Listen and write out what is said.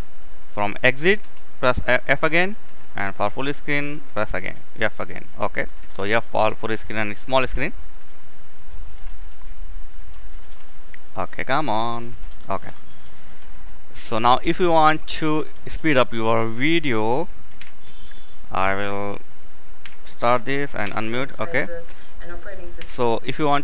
From exit, press F again, and for full screen press again F again. Okay, so F for full screen and small screen. Okay, come on. Okay, so now if you want to speed up your video, I will start this and unmute. Okay, so if you want